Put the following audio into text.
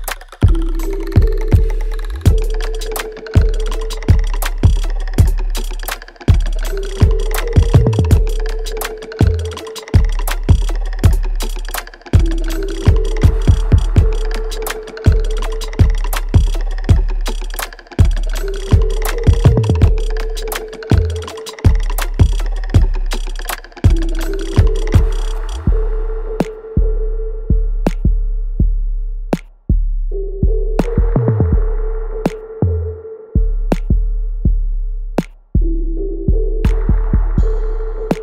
(no speech)